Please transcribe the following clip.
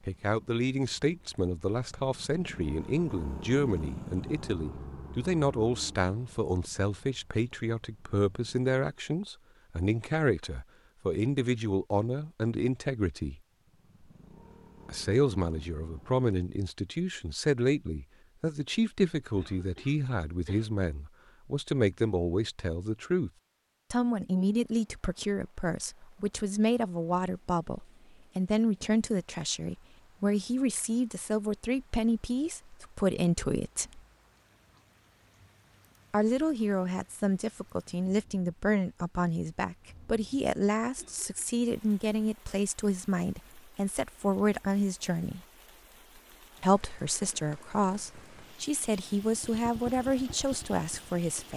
Pick out the leading statesmen of the last half-century in England, Germany and Italy. Do they not all stand for unselfish, patriotic purpose in their actions, and in character for individual honour and integrity? A sales manager of a prominent institution said lately that the chief difficulty that he had with his men was to make them always tell the truth. Tom went immediately to procure a purse, which was made of a water bubble, and then returned to the treasury, where he received a silver 3-penny piece to put into it. Our little hero had some difficulty in lifting the burden upon his back, but he at last succeeded in getting it placed to his mind and set forward on his journey. Helped her sister across, she said he was to have whatever he chose to ask for his fare.